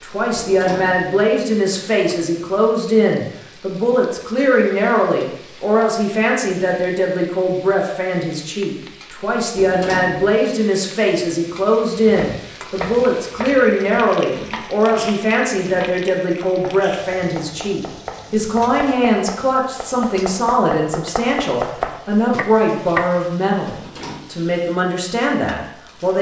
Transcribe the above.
Twice the automatic blazed in his face as he closed in, the bullets clearing narrowly, or else he fancied that their deadly cold breath fanned his cheek. Twice the automatic blazed in his face as he closed in, the bullets clearing narrowly, or else he fancied that their deadly cold breath fanned his cheek. His clawing hands clutched something solid and substantial, an upright bar of metal. To make them understand that, while they